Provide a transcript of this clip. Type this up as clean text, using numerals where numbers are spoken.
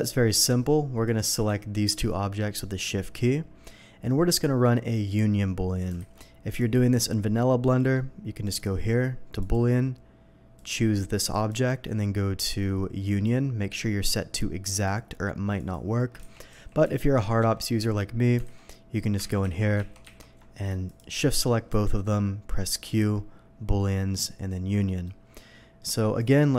That's very simple. We're going to select these two objects with the Shift key, and we're just going to run a union boolean. If you're doing this in vanilla Blender, you can just go here to boolean, choose this object, and then go to union. Make sure you're set to exact or it might not work. But if you're a hard ops user like me, you can just go in here and shift select both of them, press Q, booleans, and then union. So again,